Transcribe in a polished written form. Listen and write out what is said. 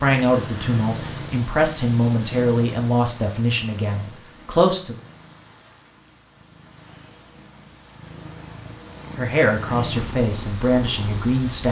sprang out of the tumult, impressed him momentarily, and lost definition again. Close to... Her hair across her face and brandishing a green staff